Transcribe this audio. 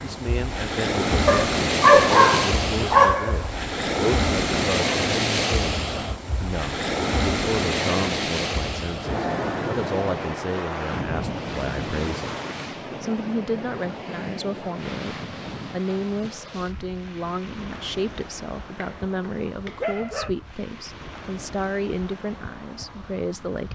This may again forget or misquote my word, mostly because I hate misquoting. No, misquoting calms one of my senses, but that's all I can say when one asks why I praise him. Something he did not recognize or formulate, a nameless, haunting longing that shaped itself about the memory of a cold, sweet face and starry, indifferent eyes, gray as the lake